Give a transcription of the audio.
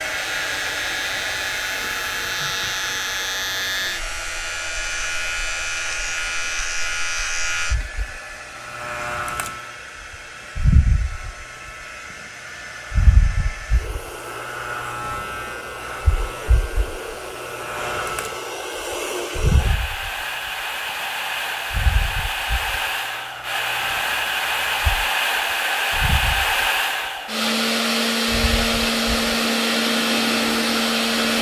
(no speech)